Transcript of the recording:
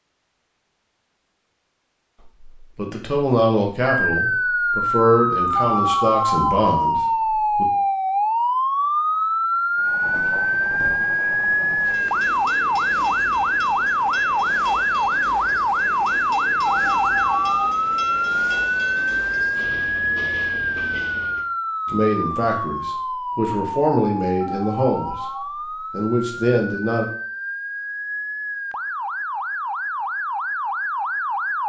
But the total nominal capital, preferred and common stocks and bonds, made in factories, which were formerly made in the homes, and which then did not